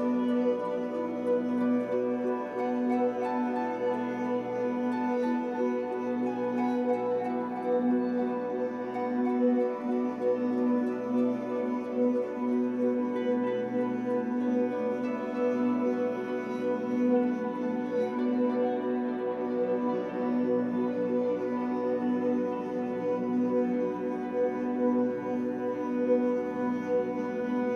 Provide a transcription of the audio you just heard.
(no speech)